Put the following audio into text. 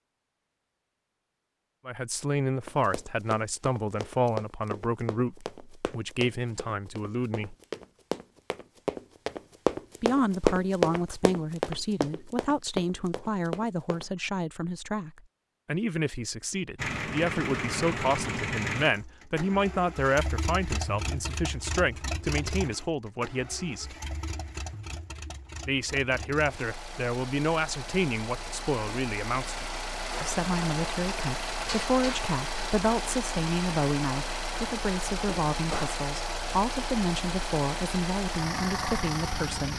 I had slain in the forest had not I stumbled and fallen upon a broken root, which gave him time to elude me. Beyond, the party along with Spangler had proceeded, without staying to inquire why the horse had shied from his track. And even if he succeeded, the effort would be so costly to him and men that he might not thereafter find himself in sufficient strength to maintain his hold of what he had seized. They say that hereafter there will be no ascertaining what the spoil really amounts to. A semi-military cut, the forage cap, the belt sustaining a bowie knife, with a brace of revolving pistols, all have been mentioned before as enveloping and equipping the person